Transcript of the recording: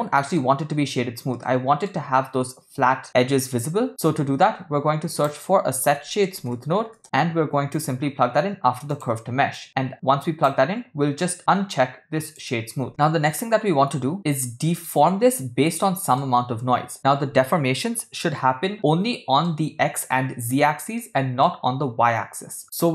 don't actually want it to be shaded smooth. I want it to have those flat edges visible. So to do that, we're going to search for a set shade smooth node, and we're going to simply plug that in after the curve to mesh. And once we plug that in, we'll just uncheck this shade smooth. Now the next thing that we want to do is deform this based on some amount of noise. Now the deformations should happen only on the X and Z axes and not on the Y axis. So